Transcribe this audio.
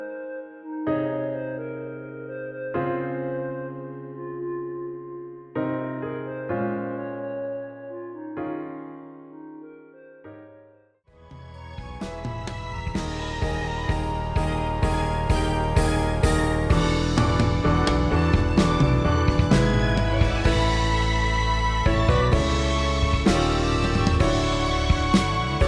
(no speech)